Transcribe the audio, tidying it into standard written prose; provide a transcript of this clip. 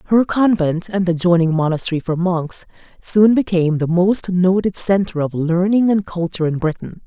Her convent and adjoining monastery for monks soon became the most noted center of learning and culture in Britain.